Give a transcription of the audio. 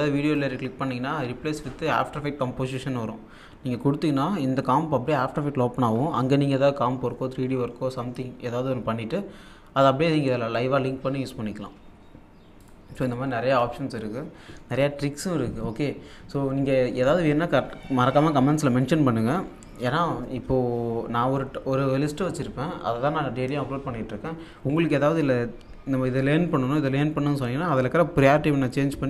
Video layer click பண்ணிங்கன்னா replace with after effect composition வரும். நீங்கள் கொடுத்தீங்கன்னா இந்த காம்ப் அப்படியே ஆஃப்டர் எஃபெக்ட்டில் ஓப்பன் ஆகும். அங்கே நீங்கள் ஏதாவது காம்ப் ஒர்க்கோ 3D ஒர்க்கோ சம்திங் ஏதாவது ஒன்று பண்ணிவிட்டு அதை அப்படியே நீங்கள் லைவாக லிங்க் பண்ணி யூஸ் பண்ணிக்கலாம். ஸோ இந்த மாதிரி நிறையா ஆப்ஷன்ஸ் இருக்குது, நிறையா ட்ரிக்ஸும் இருக்குது. ஓகே, ஸோ நீங்கள் ஏதாவது வேணால் மறக்காமல் கமெண்ட்ஸில் மென்ஷன் பண்ணுங்கள். ஏன்னா இப்போது நான் ஒரு லிஸ்ட்டு வச்சுருப்பேன், அதை தான் நான் டெய்லியும் அப்லோட் பண்ணிகிட்ருக்கேன். உங்களுக்கு ஏதாவது இல்லை நம்ம இதை லேர்ன் பண்ணணும் சொன்னீங்கன்னா அதில் இருக்கிற ப்ரையாரிட்டி நான் சேஞ்ச் பண்ணி